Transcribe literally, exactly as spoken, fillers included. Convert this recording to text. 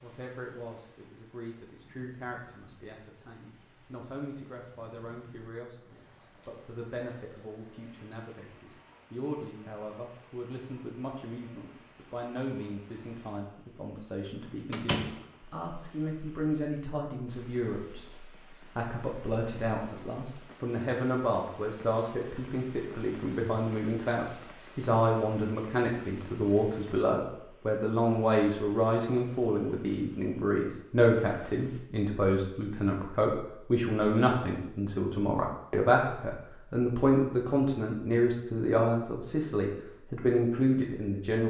whatever it was, it was agreed that its true character must be ascertained, not only to gratify their own curiosity, but for the benefit of all future navigators. The orderly, however, who had listened with much amusement, was by no means disinclined for the conversation to be continued. "Ask him if he brings any tidings of Europe," Hakkabut blurted out at last. From the heaven above, where stars kept peeping fitfully from behind the moving clouds, his eye wandered mechanically to the waters below, where the long waves were rising and falling with the evening breeze. "No, captain," interposed Lieutenant Procope, "we shall know nothing until to morrow." Of Africa, and the point of the continent nearest to the island of Sicily, had been included in the general